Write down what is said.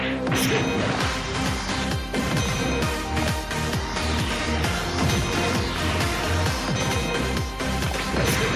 (no speech)